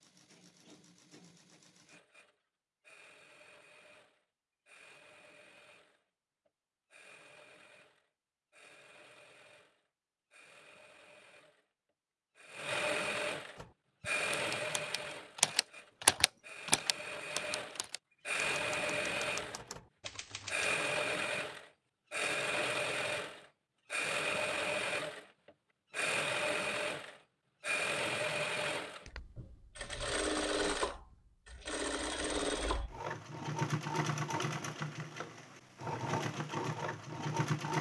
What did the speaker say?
(no speech)